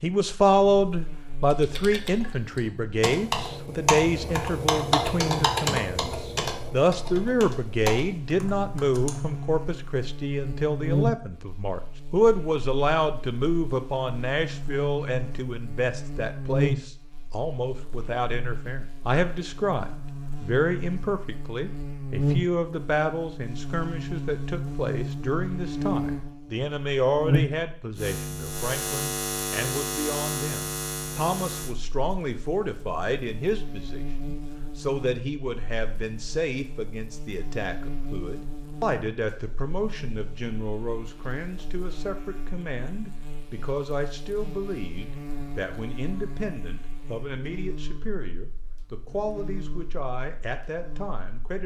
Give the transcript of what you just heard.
He was followed by the 3 infantry brigades with a day's interval between the commands. Thus, the rear brigade did not move from Corpus Christi until the 11th of March. Hood was allowed to move upon Nashville and to invest that place almost without interference. I have described, very imperfectly, a few of the battles and skirmishes that took place during this time. The enemy already had possession of Franklin and was beyond them. Thomas was strongly fortified in his position so that he would have been safe against the attack of Hood. Delighted at the promotion of General Rosecrans to a separate command, because I still believed that when independent of an immediate superior, the qualities which I, at that time, credited